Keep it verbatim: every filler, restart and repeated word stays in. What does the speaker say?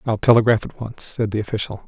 "I'll telegraph at once," said the official.